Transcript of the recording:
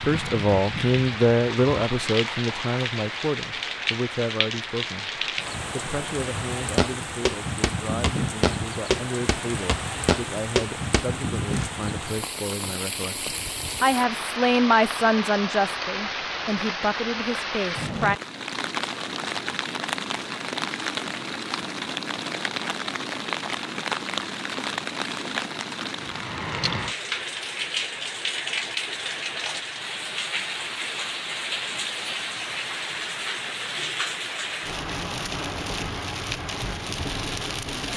First of all came the little episode from the time of my courting, of which I have already spoken. The pressure of a hand under the table to drive the things got under the table, which I had subsequently to find a place for in my recollection. I have slain my sons unjustly, and he buffeted his face, crying.